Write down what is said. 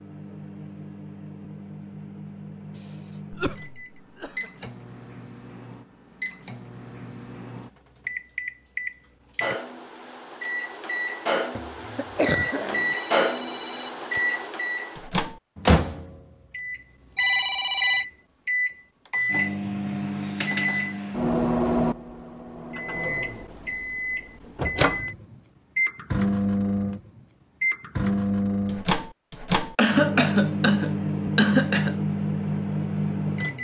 (no speech)